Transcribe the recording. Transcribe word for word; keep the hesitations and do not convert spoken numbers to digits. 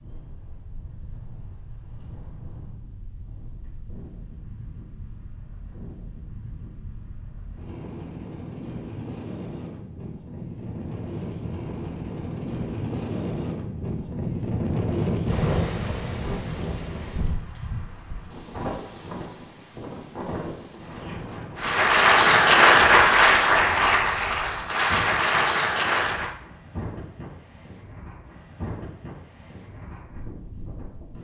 (no speech)